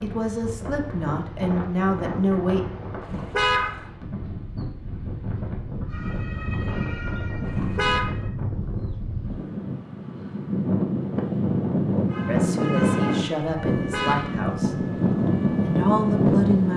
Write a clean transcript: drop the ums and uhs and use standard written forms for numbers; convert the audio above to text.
It was a slip knot, and now that no weight... As soon as he shut up in his lighthouse, and all the blood in my